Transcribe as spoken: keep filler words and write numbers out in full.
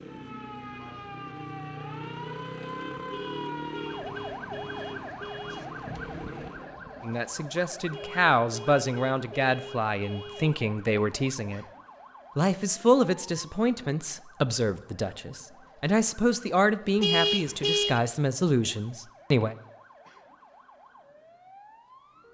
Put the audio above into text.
That suggested cows buzzing round a gadfly and thinking they were teasing it. "Life is full of its disappointments," observed the Duchess, "and I suppose the art of being happy is to disguise them as illusions. Anyway."